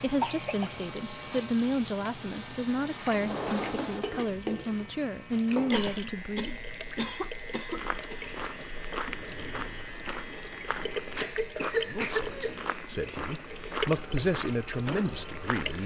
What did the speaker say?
It has just been stated that the male Gelasimus does not acquire his conspicuous colors until mature and nearly ready to breed. Mozart, said he, must possess in a tremendous degree